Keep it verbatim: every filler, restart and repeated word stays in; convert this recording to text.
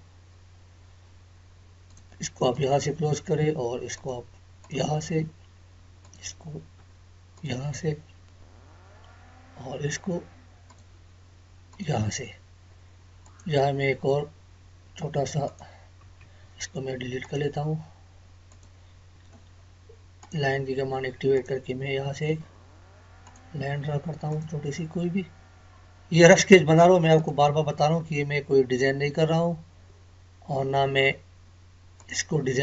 इसको आप यहाँ से क्लोज करें और इसको आप यहाँ से, इसको यहाँ से और इसको यहाँ से। यहाँ मैं एक और छोटा सा, इसको मैं डिलीट कर लेता हूँ। लाइन की कमांड एक्टिवेट करके मैं यहाँ से लाइन ड्रा करता हूँ छोटी सी कोई भी। ये रफ स्केच बना रहा हूँ, मैं आपको बार बार बता रहा हूँ कि ये मैं कोई डिज़ाइन नहीं कर रहा हूँ और ना मैं इसको डिज़ाइन